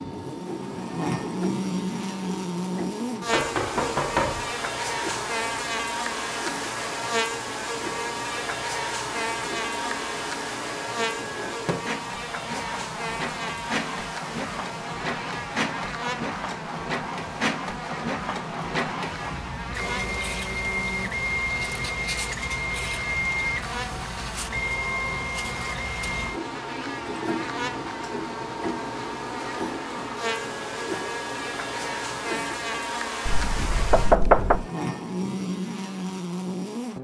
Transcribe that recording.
(no speech)